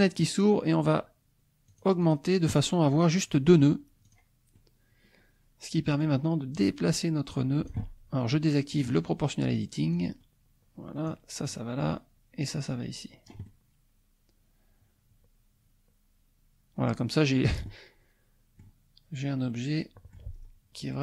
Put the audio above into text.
qui s'ouvre et on va augmenter de façon à avoir juste 2 nœuds. Ce qui permet maintenant de déplacer notre nœud. Alors je désactive le proportional editing. Voilà, ça va là et ça va ici. Voilà, comme ça j'ai un objet qui est vraiment